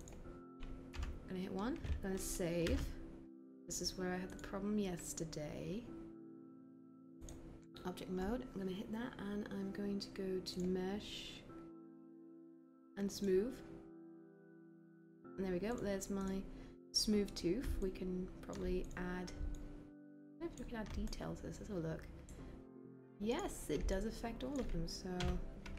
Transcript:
Gonna hit 1. Gonna save. This is where I had the problem yesterday. Object mode. I'm gonna hit that, and I'm going to go to mesh and smooth. And there we go. There's my smooth tooth. We can probably add. I don't know if we can add detail to this. Let's have a look. Yes, it does affect all of them. So